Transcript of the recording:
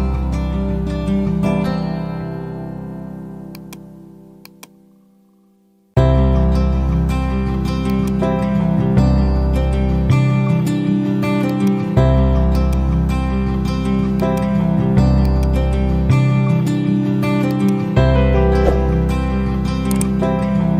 (no speech)